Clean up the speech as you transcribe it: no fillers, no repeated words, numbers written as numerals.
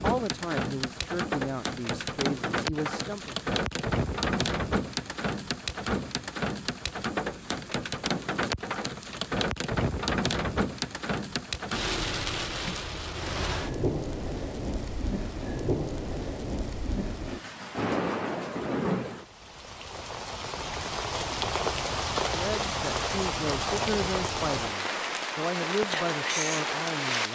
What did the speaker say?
All the time he was jerking out these phases. He was stumping. Read that he was bigger than Spider-Man, so I had lived by the shore all my life.